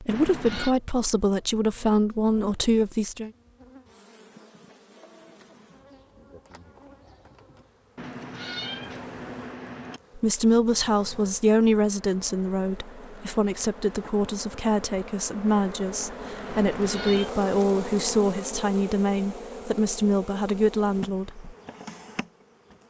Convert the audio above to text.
It would have been quite possible that you would have found one or two of these drinks. Mr. Milbur's house was the only residence in the road, if one accepted the quarters of caretakers and managers, and it was agreed by all who saw his tiny domain that Mr. Milbur had a good landlord.